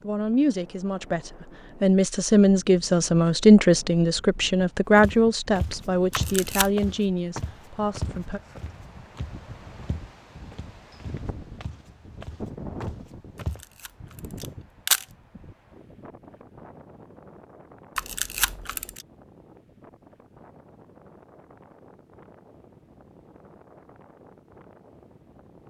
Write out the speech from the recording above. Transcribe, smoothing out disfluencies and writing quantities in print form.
The one on music is much better, and Mr. Symonds gives us a most interesting description of the gradual steps by which the Italian genius passed from